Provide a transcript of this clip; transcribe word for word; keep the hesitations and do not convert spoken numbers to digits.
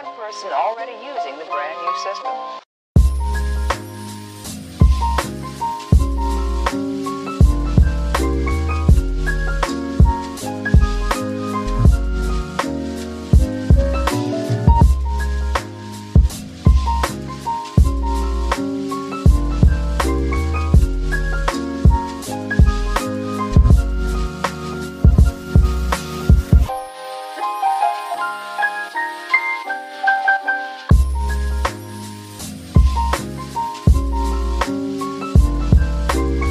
person already using the brand new system.